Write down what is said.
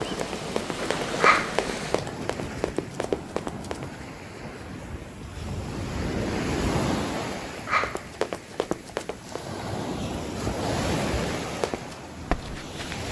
(no speech)